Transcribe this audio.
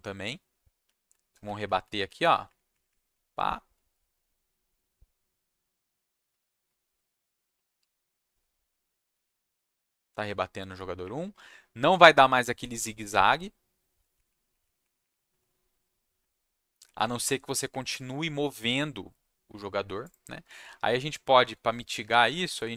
também. Vamos rebater aqui, ó. Pá. Tá rebatendo o jogador 1. Não vai dar mais aquele zigue-zague. A não ser que você continue movendo o jogador, né? Aí a gente pode, para mitigar isso, a gente